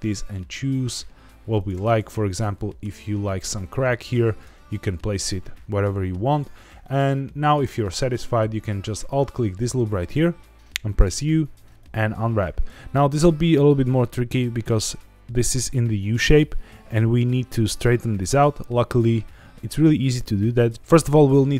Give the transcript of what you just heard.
this and choose what we like. For example, if you like some crack here, you can place it wherever you want. And now if you're satisfied, you can just alt click this loop right here and press U and unwrap. Now this will be a little bit more tricky because this is in the U shape and we need to straighten this out. Luckily, it's really easy to do that. First of all, we'll need